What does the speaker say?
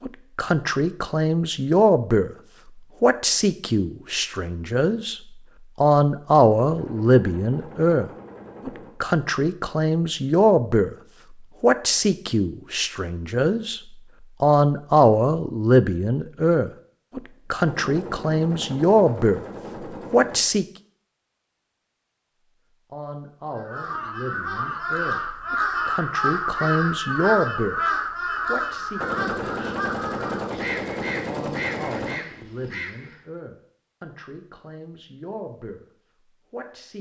What country claims your birth? What seek you, strangers, on our Libyan earth? What country claims your birth? What seek you, strangers, on our Libyan earth? What country claims your birth? What seek you on our Libyan earth? What country claims your birth? What seek you on our Libyan earth? Country claims your birth. What seek